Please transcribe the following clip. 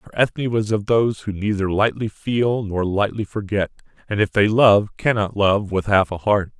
For Ethne was of those who neither lightly feel nor lightly forget, and if they love, cannot love with half a heart.